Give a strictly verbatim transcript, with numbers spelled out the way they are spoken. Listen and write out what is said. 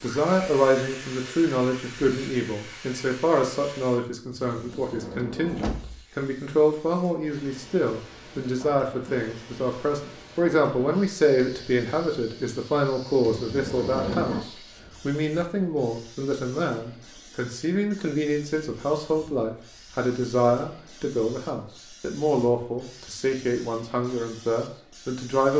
Desire arising from the true knowledge of good and evil, in so far as such knowledge is concerned with what is contingent, can be controlled far more easily still than desire for things that are present. For example, when we say that to be inhabited is the final cause of this or that house, we mean nothing more than that a man, conceiving the conveniences of household life, had a desire to build a house. Is it more lawful to satiate one's hunger and thirst than to drive